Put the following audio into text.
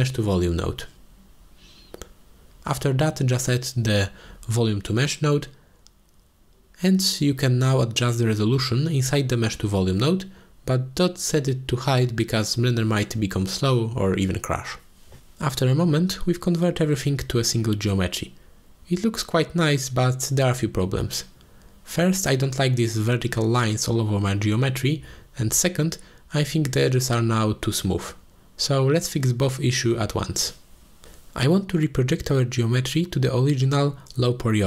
to volume node. After that, just add the volume to mesh node, and you can now adjust the resolution inside the mesh to volume node, but don't set it to high because Blender might become slow or even crash. After a moment, we've converted everything to a single geometry. It looks quite nice, but there are a few problems. First, I don't like these vertical lines all over my geometry, and second, I think the edges are now too smooth. So let's fix both issues at once. I want to reproject our geometry to the original low poly